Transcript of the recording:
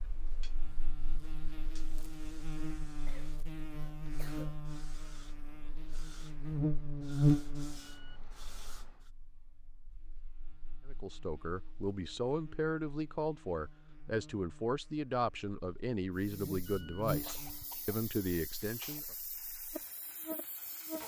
Stoker will be so imperatively called for as to enforce the adoption of any reasonably good device, given to the extension of